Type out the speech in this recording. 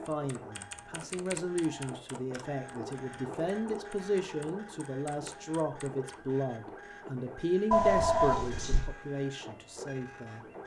Finally, passing resolutions to the effect that it would defend its position to the last drop of its blood, and appealing desperately to the population to save them.